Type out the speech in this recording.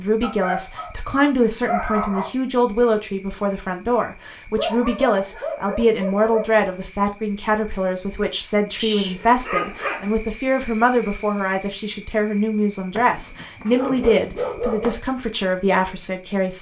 Ruby Gillis to climb to a certain point in the huge old willow tree before the front door, which Ruby Gillis, albeit in mortal dread of the fat green caterpillars with which said tree was infested, and with the fear of her mother before her eyes if she should tear her new muslin dress, nimbly did, to the discomfiture of the aforesaid Carrie